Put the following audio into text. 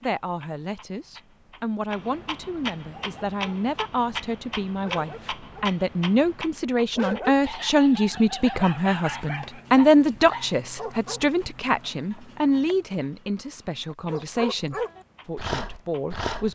There are her letters, and what I want you to remember is that I never asked her to be my wife, and that no consideration on earth shall induce me to become her husband." And then the Duchess had striven to catch him and lead him into special conversation. Fortunate Ball was